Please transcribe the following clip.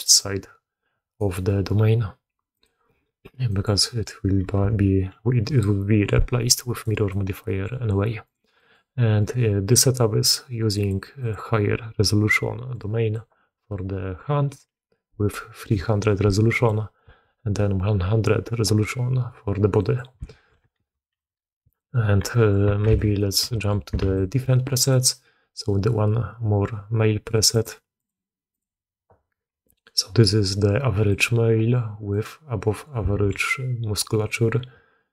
left side of the domain, because it will be replaced with mirror modifier anyway. And this setup is using a higher resolution domain for the hand with 300 resolution and then 100 resolution for the body. And maybe let's jump to the different presets. So the one more male preset. So this is the average male with above average musculature.